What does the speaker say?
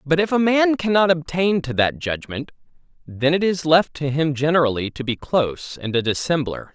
But if a man cannot obtain to that judgment, then it is left to him generally to be close and a dissembler,